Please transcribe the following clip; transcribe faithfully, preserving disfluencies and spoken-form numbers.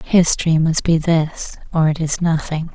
History must be this, or it is nothing.